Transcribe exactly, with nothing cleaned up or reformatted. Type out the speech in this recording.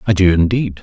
I do indeed.